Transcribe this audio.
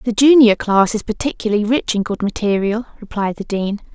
"The junior class is particularly rich in good material," replied the Dean.